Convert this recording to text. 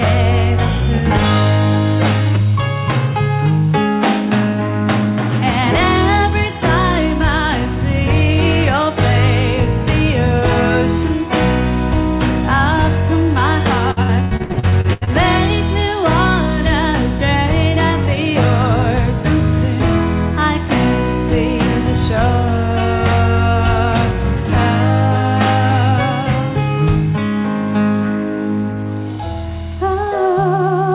(no speech)